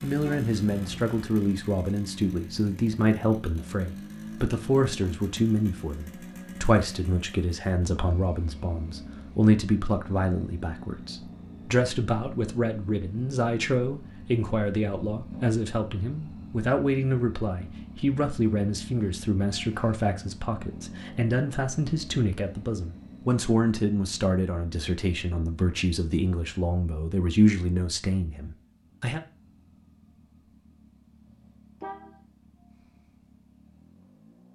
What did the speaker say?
Miller and his men struggled to release Robin and Stoodley so that these might help in the fray, but the Foresters were too many for them. Twice did Much get his hands upon Robin's bonds, only to be plucked violently backwards. "Dressed about with red ribbons, I trow?" inquired the outlaw, as if helping him. Without waiting to reply, he roughly ran his fingers through Master Carfax's pockets and unfastened his tunic at the bosom. Once Warrenton was started on a dissertation on the virtues of the English longbow, there was usually no staying him.